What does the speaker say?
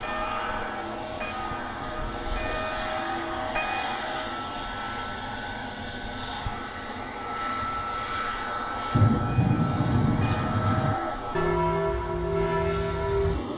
(no speech)